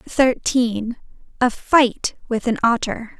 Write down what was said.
13. A fight with an otter.